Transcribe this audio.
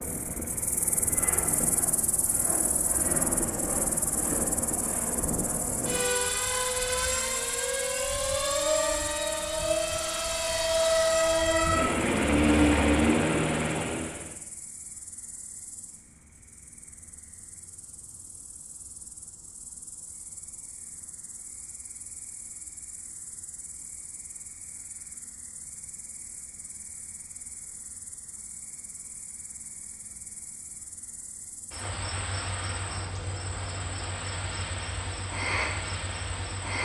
(no speech)